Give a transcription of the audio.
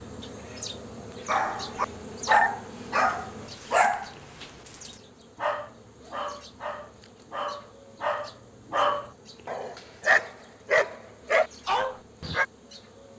(no speech)